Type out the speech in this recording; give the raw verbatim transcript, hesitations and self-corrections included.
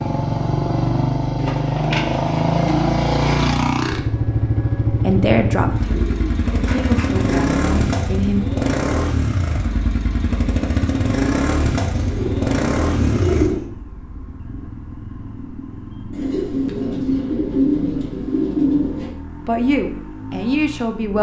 And there it dropped. The tree was so brown, it him. But you, and you shall be well.